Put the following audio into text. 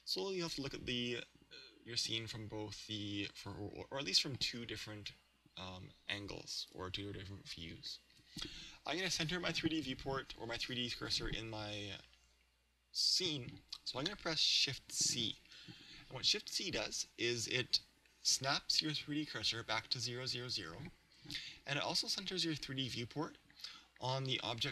So you have to look at your scene from both or at least from two different angles or two different views. I'm going to center my 3D viewport or my 3D cursor in my scene, so I'm going to press Shift-C. And what Shift-C does is it snaps your 3D cursor back to 0, 0, 0, and it also centers your 3D viewport on the object